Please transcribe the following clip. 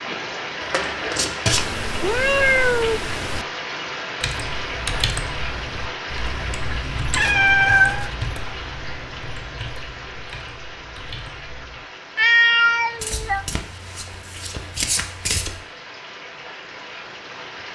(no speech)